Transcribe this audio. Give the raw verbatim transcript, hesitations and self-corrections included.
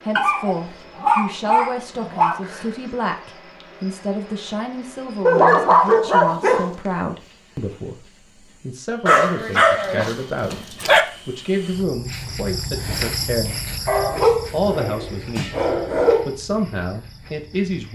Henceforth you shall wear stockings of sooty black instead of the shining silver ones of which you are so proud. Before, and several other things were scattered about, which gave the room quite a different air. All the house was neat, but somehow Aunt Izzie's